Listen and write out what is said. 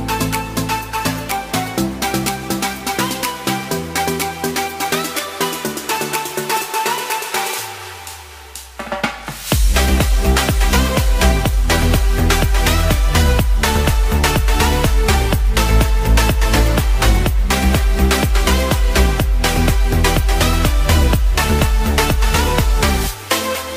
(no speech)